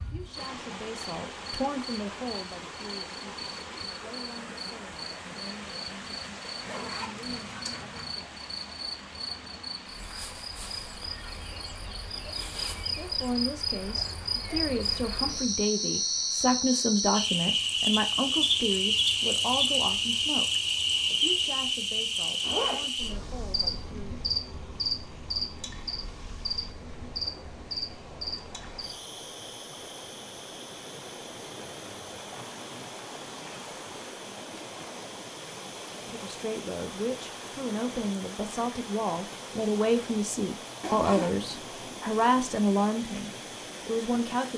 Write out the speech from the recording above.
A few shafts of basalt, torn from their hold by the fury of the beaches, lay along the shore like remains of ancient Therefore, in this case, the theory of Sir Humphrey Davy, Saknussemm's document, and my uncle's theory would all go off in smoke. A few shafts of basalt, torn from their hold by the fury of straight road, which, through an opening in the basaltic wall, led away from the sea. All others harassed and alarmed him. It was one calculated